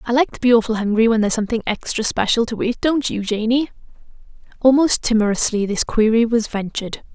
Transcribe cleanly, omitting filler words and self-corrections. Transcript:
I like to be awful hungry when there's something extra special to eat, don't you, Janie? Almost timorously this query was ventured,